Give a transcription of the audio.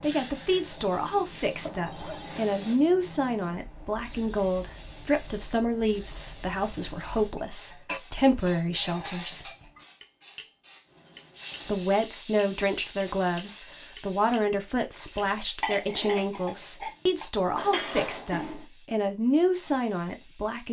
They got the feed store all fixed up, and a new sign on it, black and gold, dripped of summer leaves. The houses were hopeless, temporary shelters. The wet snow drenched their gloves. The water underfoot splashed their itching ankles. Feed store all fixed up, and a new sign on it, black and